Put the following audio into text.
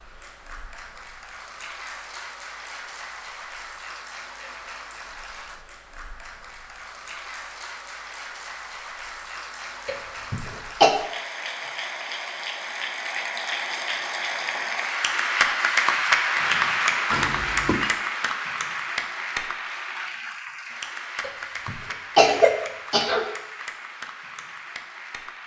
(no speech)